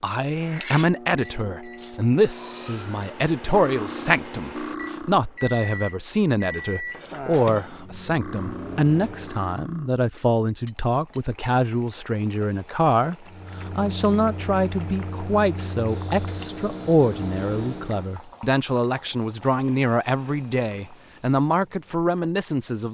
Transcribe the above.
I am an editor, and this is my editorial sanctum. Not that I have ever seen an editor, or a sanctum. And next time that I fall into talk with a casual stranger in a car, I shall not try to be quite so extraordinarily clever. The presidential election was drawing nearer every day, and the market for reminiscences of